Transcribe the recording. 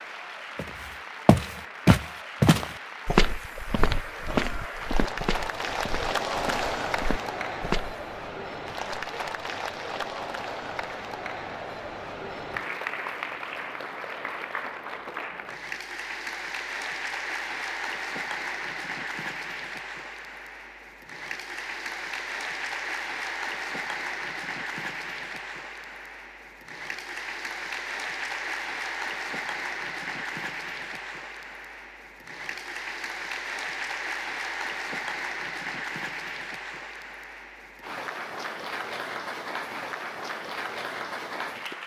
(no speech)